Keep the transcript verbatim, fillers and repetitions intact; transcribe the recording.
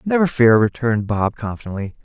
"Never fear," returned Bob confidently.